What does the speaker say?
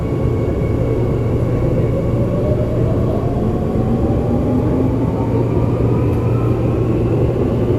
(no speech)